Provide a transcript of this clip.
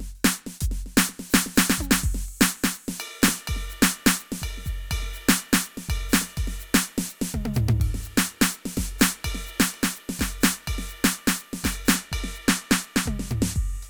(no speech)